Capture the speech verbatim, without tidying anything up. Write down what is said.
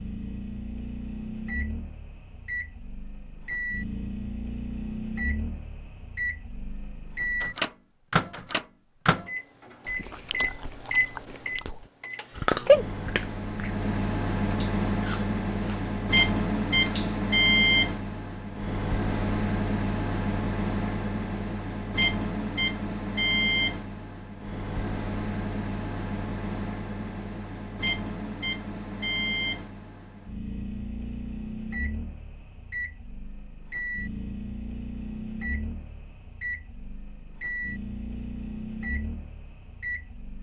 (no speech)